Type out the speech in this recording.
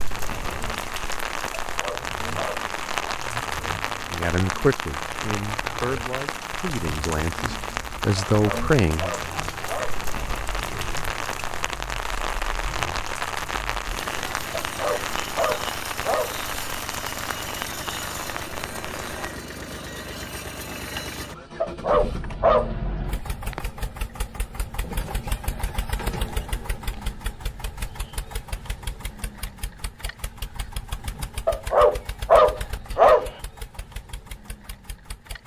At him quickly in bird-like pleading glances, as though praying.